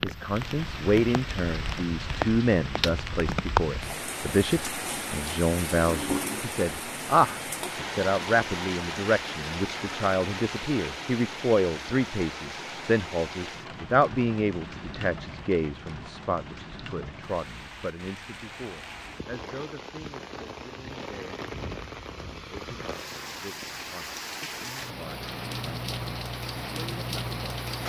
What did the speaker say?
His conscience weighed in turn these two men thus placed before it, the bishop and Jean Valjean. He said, "Ah!" and set out rapidly in the direction in which the child had disappeared. He recoiled 3 paces, then halted, without being able to detach his gaze from the spot which his foot had trodden but an instant before, as though the thing was still sitting there.